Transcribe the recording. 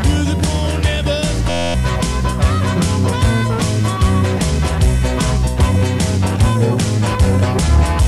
(no speech)